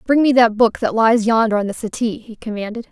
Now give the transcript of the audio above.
"Bring me that book that lies yonder on the settee," he commanded.